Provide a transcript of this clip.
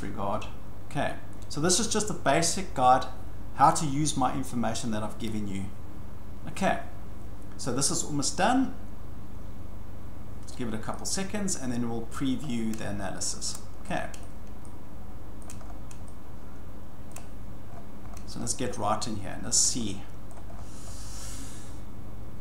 regard. Okay, so this is just a basic guide how to use my information that I've given you. Okay, so this is almost done. Let's give it a couple seconds and then we'll preview the analysis. Okay, so let's get right in here and let's see.